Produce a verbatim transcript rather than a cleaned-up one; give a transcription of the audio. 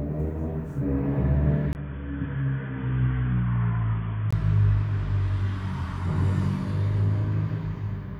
(no speech)